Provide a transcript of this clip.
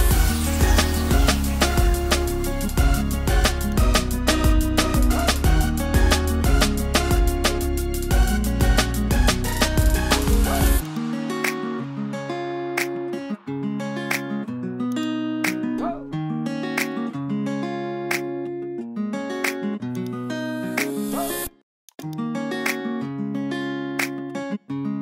(no speech)